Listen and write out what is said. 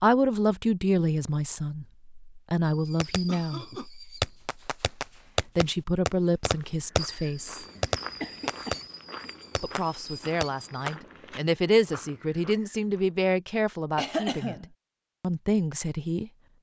I would have loved you dearly as my son, and I will love you now." Then she put up her lips and kissed his face. But Crofts was there last night, and if it is a secret, he didn't seem to be very careful about keeping it. "One thing," said he.